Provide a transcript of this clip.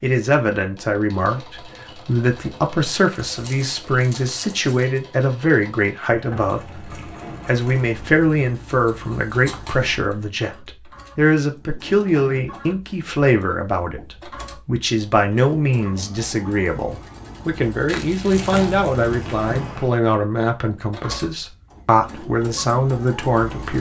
"It is evident," I remarked, "that the upper surface of these springs is situated at a very great height above, as we may fairly infer from the great pressure of the jet. There is a peculiarly inky flavor about it, which is by no means disagreeable." "We can very easily find out," I replied, pulling out a map and compasses. The spot where the sound of the torrent appeared